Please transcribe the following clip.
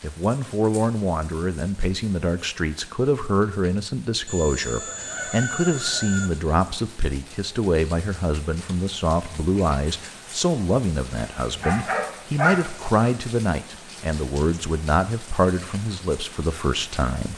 If one forlorn wanderer then pacing the dark streets could have heard her innocent disclosure, and could have seen the drops of pity kissed away by her husband from the soft blue eyes so loving of that husband, he might have cried to the night, and the words would not have parted from his lips for the first time.